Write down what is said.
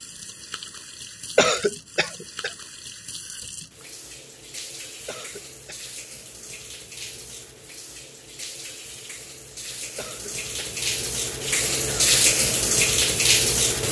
(no speech)